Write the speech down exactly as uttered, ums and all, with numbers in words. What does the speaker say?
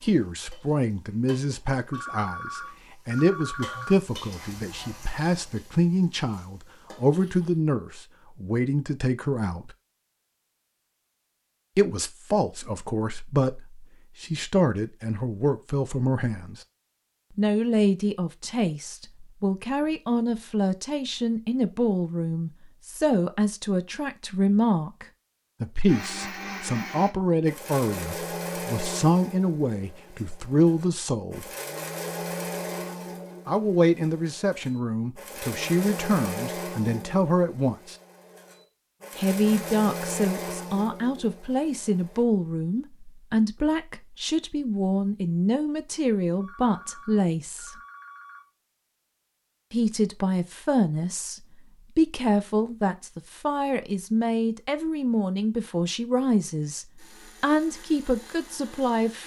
Tears sprang to Missus Packard's eyes, and it was with difficulty that she passed the clinging child over to the nurse waiting to take her out. It was false, of course, but she started and her work fell from her hands. No lady of taste will carry on a flirtation in a ballroom so as to attract remark. The piece, some operatic aria, was sung in a way to thrill the soul. I will wait in the reception room till she returns and then tell her at once. Heavy dark silks are out of place in a ballroom, and black should be worn in no material but lace. Heated by a furnace, be careful that the fire is made every morning before she rises, and keep a good supply of